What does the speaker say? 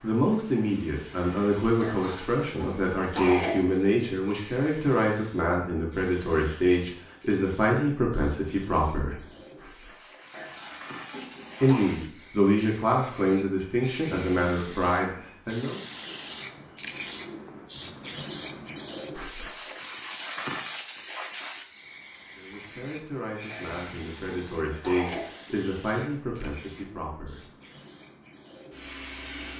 The most immediate and unequivocal expression of that archaic human nature which characterizes man in the predatory stage is the fighting propensity proper. Indeed, the leisure class claims a distinction as a matter of pride and which characterizes man in the predatory stage is the fighting propensity proper.